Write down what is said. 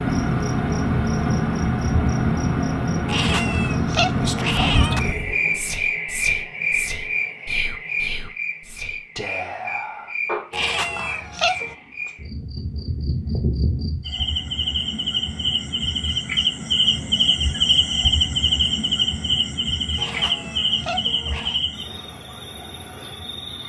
(no speech)